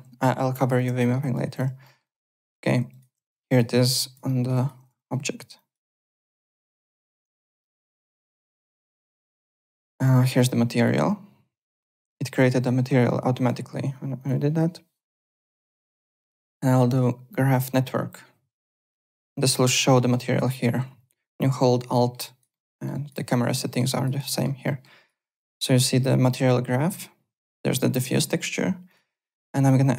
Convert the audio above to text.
I'll cover UV mapping later. Okay, here it is on the object. Here's the material. It created the material automatically when I did that. And I'll do graph network. This will show the material here. You hold Alt and the camera settings are the same here. So you see the material graph. There's the diffuse texture. And I'm going to